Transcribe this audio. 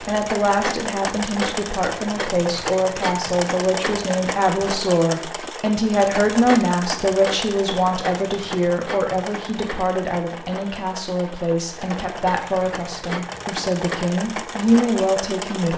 And at the last it happened him to depart from the place or castle, the which was named Abylasor. And he had heard no mass, the which he was wont ever to hear, or ever he departed out of any castle or place, and kept that for a custom. For said the king, ye may well take me,